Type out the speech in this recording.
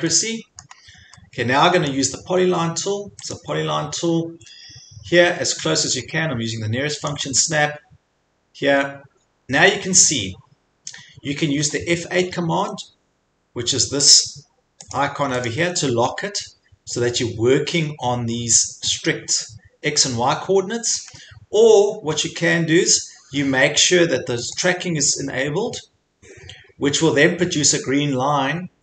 accuracy. Okay, now I'm going to use the polyline tool. So polyline tool, here as close as you can, I'm using the nearest function snap. Here, now you can see, you can use the F8 command, which is this icon over here, to lock it so that you're working on these strict X and Y coordinates. Or what you can do is you make sure that the tracking is enabled, which will then produce a green line